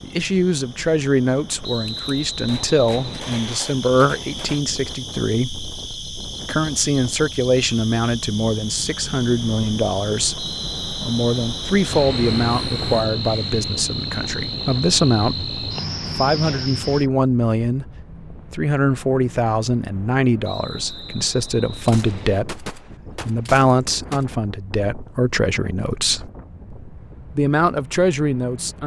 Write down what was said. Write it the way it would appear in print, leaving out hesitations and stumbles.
Issues of Treasury notes were increased until, in December 1863, currency in circulation amounted to more than $600 million, or more than threefold the amount required by the business of the country. Of this amount, 541,340,090 consisted of funded debt, and the balance unfunded debt or Treasury notes. The amount of Treasury notes